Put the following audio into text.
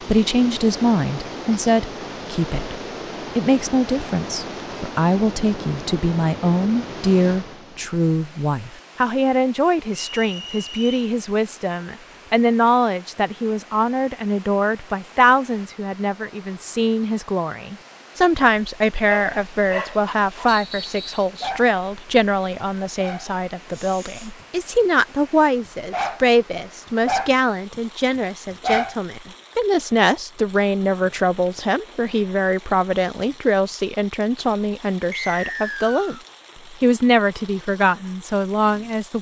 But he changed his mind and said, "Keep it. It makes no difference, for I will take you to be my own dear, true wife." How he had enjoyed his strength, his beauty, his wisdom, and the knowledge that he was honored and adored by thousands who had never even seen his glory. Sometimes a pair of birds will have 5 or 6 holes drilled, generally on the same side of the building. Is he not the wisest, bravest, most gallant and generous of gentlemen? In this nest the rain never troubles him, for he very providently drills the entrance on the underside of the loom. He was never to be forgotten so long as the